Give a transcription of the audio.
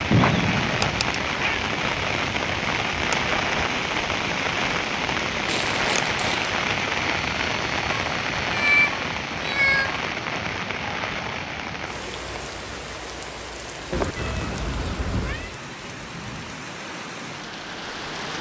(no speech)